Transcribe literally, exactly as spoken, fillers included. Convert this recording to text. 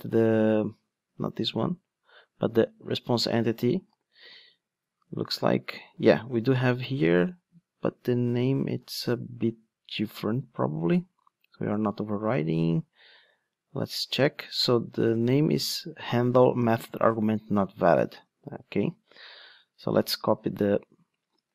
to the, not this one, but the response entity. Looks like, yeah, we do have here, but the name, it's a bit different probably. So we are not overriding. Let's check. So the name is handle method argument not valid. Okay, so let's copy the